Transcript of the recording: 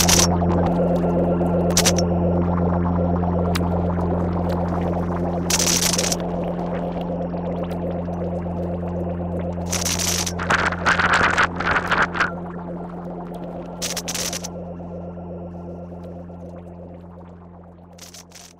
(no speech)